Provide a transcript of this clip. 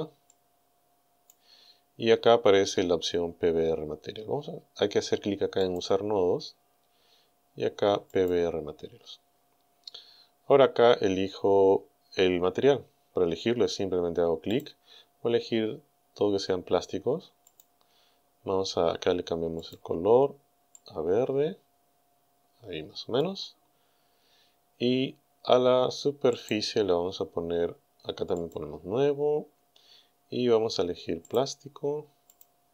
Y acá aparece la opción PBR Material. Hay que hacer clic acá en usar nodos. Y acá PBR Materials. Ahora acá elijo el material. Para elegirlo simplemente hago clic. Voy a elegir todo que sean plásticos. Acá le cambiamos el color a verde. Ahí más o menos. Y a la superficie le vamos a poner, acá también ponemos nuevo. Y vamos a elegir plástico.